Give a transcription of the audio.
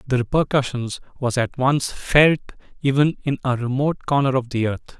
The repercussions was at once felt even in a remote corner of the earth.